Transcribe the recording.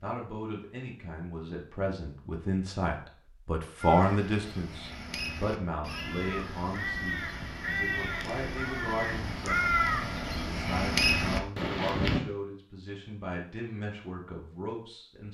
Not a boat of any kind was at present within sight, but far in the distance, Budmouth lay upon the sea, as it were quietly regarding the sun. Beside the town, the water showed its position by a dim meshwork of ropes and